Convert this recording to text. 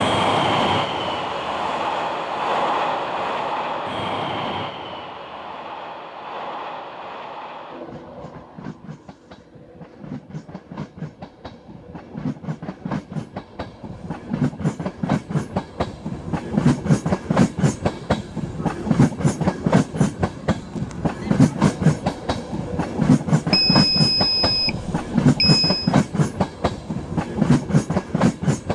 (no speech)